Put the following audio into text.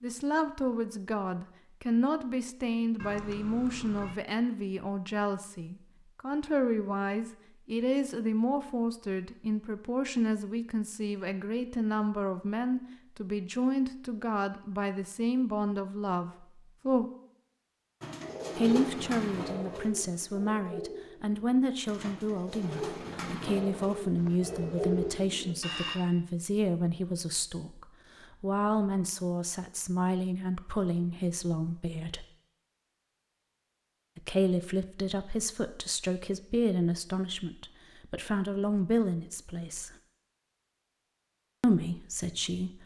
This love towards God cannot be stained by the emotion of envy or jealousy. Contrariwise, it is the more fostered in proportion as we conceive a greater number of men to be joined to God by the same bond of love. 4. Caliph Chariot and the princess were married, and when their children grew old enough, the Caliph often amused them with imitations of the Grand Vizier when he was a stork, while Mansur sat smiling and pulling his long beard. The Caliph lifted up his foot to stroke his beard in astonishment, but found a long bill in its place. "Tell me," said she,